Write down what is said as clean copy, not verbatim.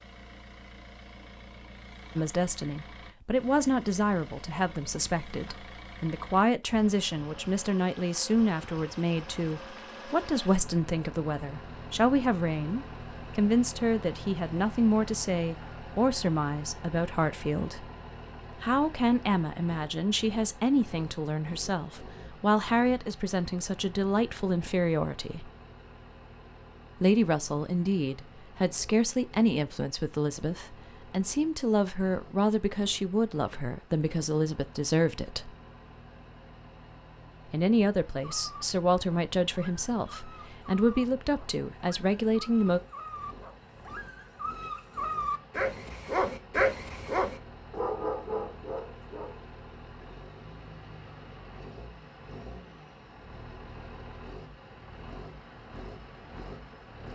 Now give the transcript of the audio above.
Emma's destiny; but it was not desirable to have them suspected, and the quiet transition which Mr. Knightley soon afterwards made to "What does Weston think of the weather? Shall we have rain?" convinced her that he had nothing more to say or surmise about Hartfield. How can Emma imagine she has anything to learn herself, while Harriet is presenting such a delightful inferiority? Lady Russell, indeed, had scarcely any influence with Elizabeth, and seemed to love her rather because she would love her than because Elizabeth deserved it. In any other place Sir Walter might judge for himself, and would be looked up to as regulating the